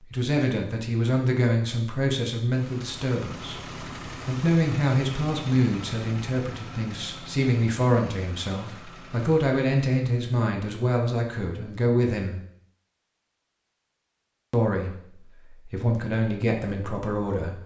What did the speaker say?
It was evident that he was undergoing some process of mental disturbance, and knowing how his past moods had interpreted things seemingly foreign to himself, I thought I would enter into his mind as well as I could, and go with him. Story, if one could only get them in proper order.